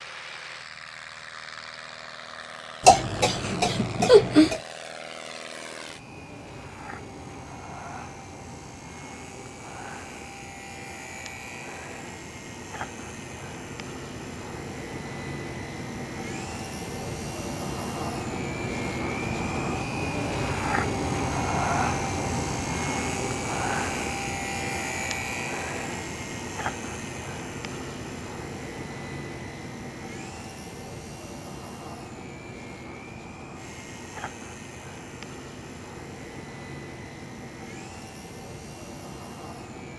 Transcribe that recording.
(no speech)